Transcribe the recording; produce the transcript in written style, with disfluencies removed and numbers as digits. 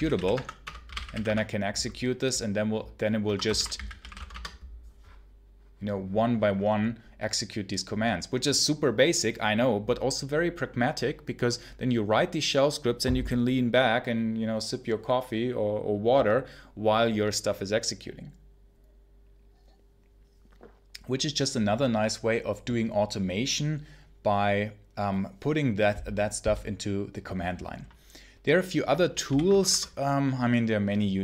executable, and then I can execute this, and then it will just, you know, one by one execute these commands, which is super basic, I know, but also very pragmatic, because then you write these shell scripts and you can lean back and, you know, sip your coffee or water while your stuff is executing. Which is just another nice way of doing automation by putting that stuff into the command line. There are a few other tools. I mean, there are many